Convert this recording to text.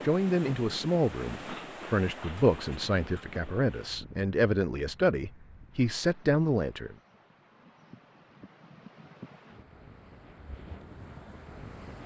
showing them into a small room, furnished with books and scientific apparatus, and evidently a study, he set down the lantern.